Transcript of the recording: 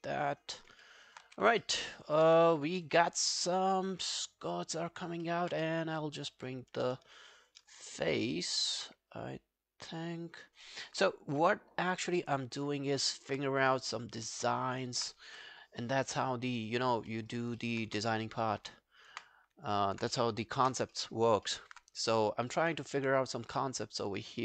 that. Alright, we got some Scots are coming out, and I'll just bring the face, I think. So what actually I'm doing is figure out some designs, and that's how the, you know, you do the designing part. That's how the concepts works. So I'm trying to figure out some concepts over here.